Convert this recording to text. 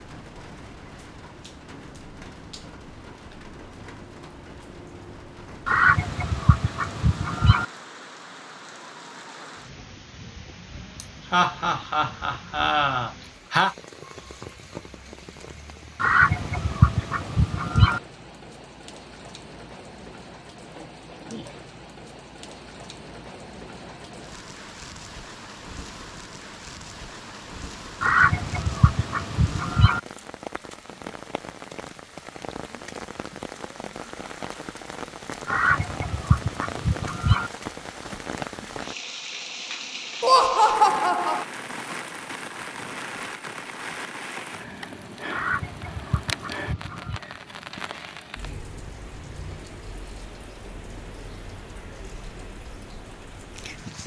Ha ha ha ha ha. Ha.